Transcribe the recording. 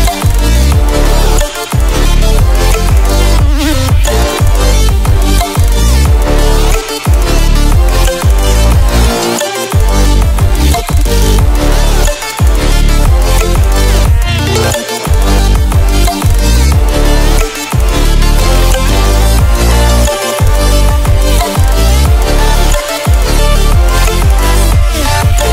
(no speech)